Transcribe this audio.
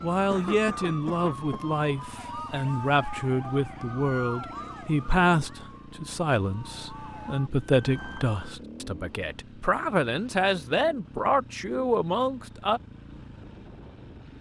While yet in love with life and raptured with the world, he passed to silence and pathetic dust. Mr. Beckett, Providence has then brought you amongst us.